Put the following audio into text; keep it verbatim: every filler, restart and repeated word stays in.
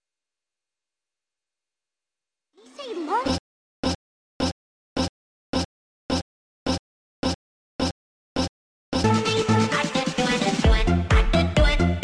(no speech)